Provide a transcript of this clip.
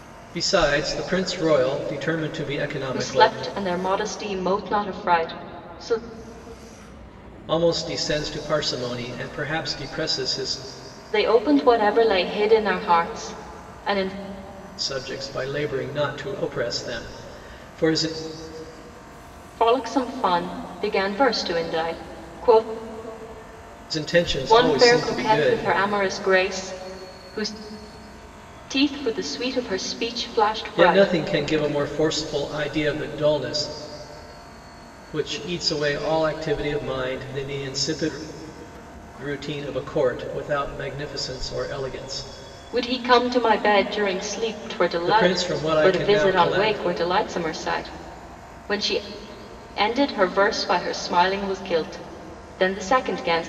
Besides, the Prince Royal, determined to be economical, who slept and their modesty mote not affright, so almost descends to parsimony, and perhaps depresses his they opened whatever lay hid in their hearts, and in subjects by laboring not to oppress them. For his frolicsome fun began verse to indite, quoth, his intentions always seem to be good. One fair coquette with her amorous grace, whose teeth for the sweet of her speech flashed bright. Yet nothing can give a more forceful idea of the dullness which eats away all activity of mind than the insipid routine of a court without magnificence or elegance. Would he come to my bed during sleep, 'twere delight, the Prince, from what I can visit on wake were delightsomer sight. When she ended her verse by her smiling was gilt, then the second 'gan